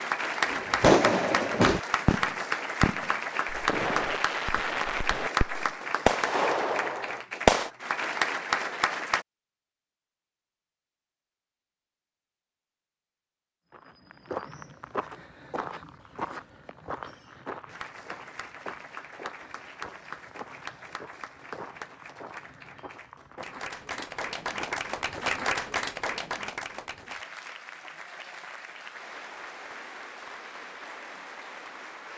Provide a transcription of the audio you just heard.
(no speech)